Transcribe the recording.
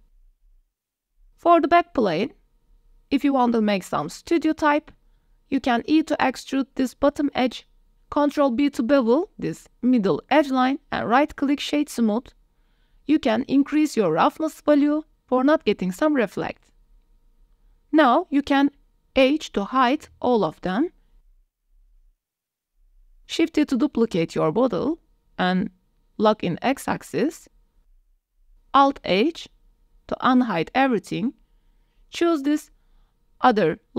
For the backplane, if you want to make some studio type, you can E to extrude this bottom edge, Ctrl B to bevel this middle edge line, and right-click Shade Smooth. You can increase your roughness value for not getting some reflect. Now you can H to hide all of them. Shift E to duplicate your model and lock in X-axis. Alt H to unhide everything. Choose this other